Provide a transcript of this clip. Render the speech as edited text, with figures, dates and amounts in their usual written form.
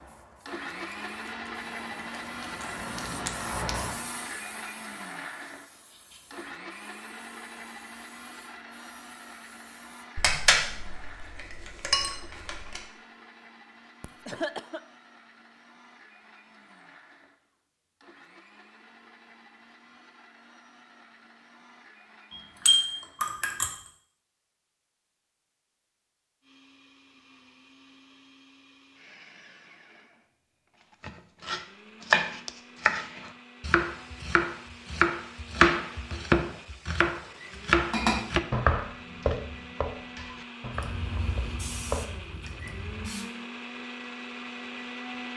(no speech)